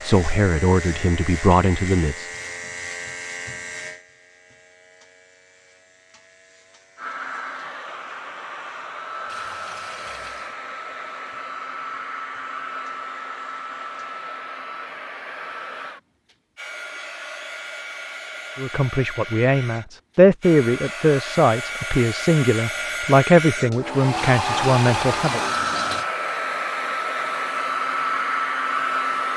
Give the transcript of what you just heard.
So Herod ordered him to be brought into the midst. To accomplish what we aim at. Their theory at first sight appears singular, like everything which runs counter to our mental habits.